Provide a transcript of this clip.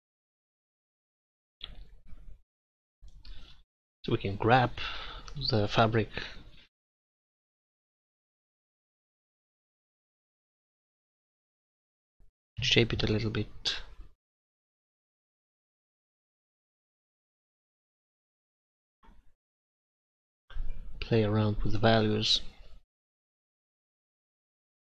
So we can grab the fabric shape it a little bit. Play around with the values.